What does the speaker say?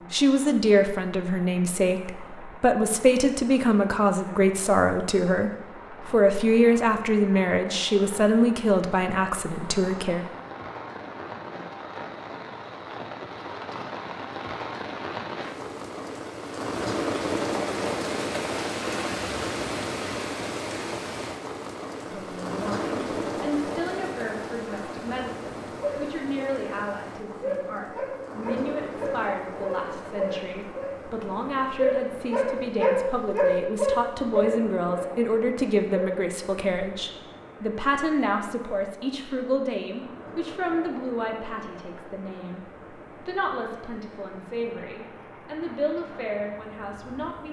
She was a dear friend of her namesake, but was fated to become a cause of great sorrow to her, for a few years after the marriage she was suddenly killed by an accident to her care. But long after it had ceased to be danced publicly, it was taught to boys and girls in order to give them a graceful carriage. The paten now supports each frugal dame, which from the blue-eyed Patty takes the name, though not less plentiful and savory, and the bill of fare in one house would not be